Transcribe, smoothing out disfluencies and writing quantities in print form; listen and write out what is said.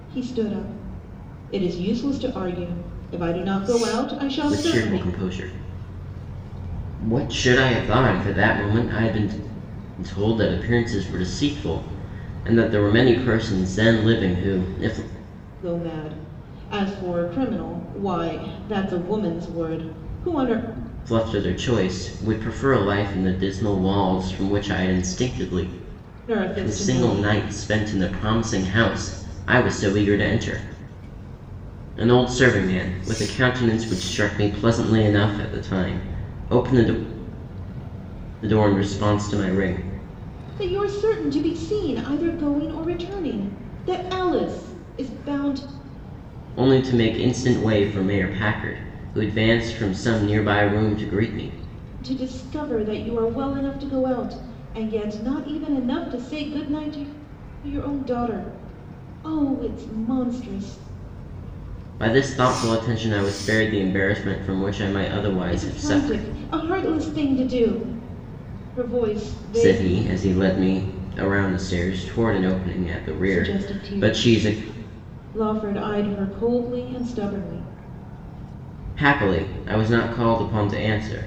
He stood up. It is useless to argue. If I do not go out, I shall certainly... With cheerful composure. What should I have thought if at that moment I had been told that appearances were deceitful, and that there were many persons then living who, if... Go mad. As for a criminal, why, that's a woman's word. Who under... Left to their choice, would prefer a life in the dismal walls from which I had instinctively... The single night spent in the promising house I was so eager to enter. An old serving man, with a countenance which struck me pleasantly enough at the time, opened the door in response to my ring. That you are certain to be seen either going or returning. That Alice is bound... Only to make instant way for Mayor Packard, who advanced from some nearby room to greet me. To discover that you are well enough to go out, and yet not even enough to say good night to your own daughter. Oh, it's monstrous. By this thoughtful attention I was spared the embarrassment from which I might otherwise have suffered. A heartless thing to do. Her voice, said he, as he led me around the stairs toward an opening at the rear. But she's a... Lawford eyed her coldly and stubbornly. Happily, I was not called upon to answer.